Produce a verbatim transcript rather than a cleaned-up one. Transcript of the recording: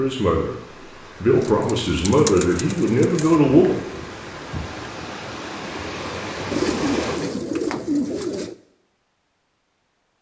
his mother. Bill promised his mother that he would never go to war.